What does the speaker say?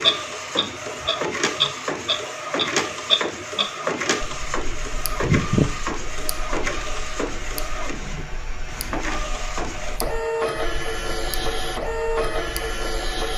(no speech)